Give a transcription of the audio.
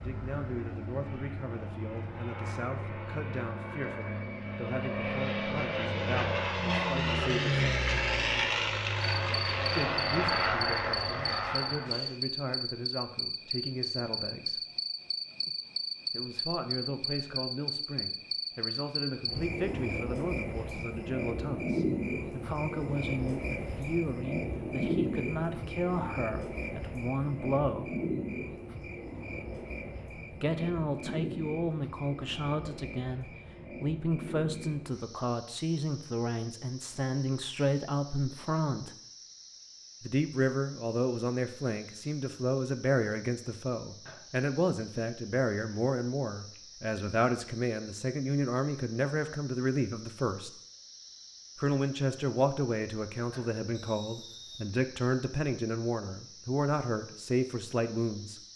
Dick now knew that the North would recover the field, and that the South cut down fearfully, though having performed prodigies of valor, despite the siege itself. Dick, used to the customs, said good night and retired within his alcove, taking his saddlebags. It was fought near a little place called Mill Spring. It resulted in a complete victory for the Northern forces under General Thomas. The conqueror was in a fury that he could not kill her at one blow. Get in and I'll take you all, Mikolka shouted again, leaping first into the cart, seizing the reins, and standing straight up in front. The deep river, although it was on their flank, seemed to flow as a barrier against the foe, and it was, in fact, a barrier more and more, as without its command the Second Union Army could never have come to the relief of the First. Colonel Winchester walked away to a council that had been called, and Dick turned to Pennington and Warner, who were not hurt, save for slight wounds.